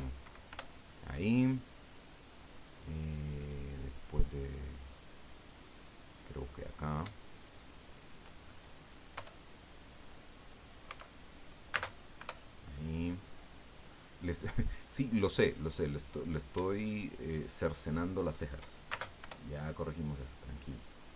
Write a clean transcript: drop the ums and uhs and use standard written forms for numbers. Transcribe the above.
ahí. Después de, creo que acá. Ahí. Sí, lo sé, le estoy cercenando las cejas. Ya corregimos eso, tranquilo.